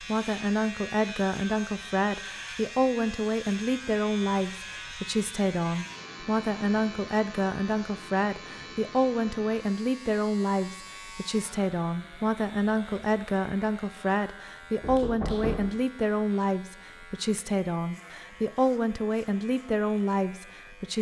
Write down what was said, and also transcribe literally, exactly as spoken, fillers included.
Mother and Uncle Edgar and Uncle Fred, they all went away and lived their own lives, but she stayed on. Mother and Uncle Edgar and Uncle Fred, they all went away and lived their own lives, but she stayed on. Mother and Uncle Edgar and Uncle Fred, they all went away and lived their own lives, but she stayed on. They all went away and lived their own lives, but she